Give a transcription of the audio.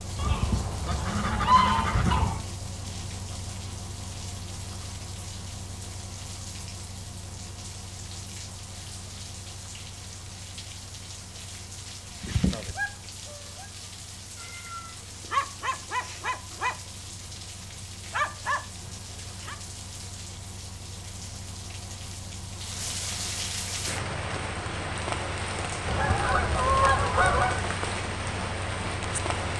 (no speech)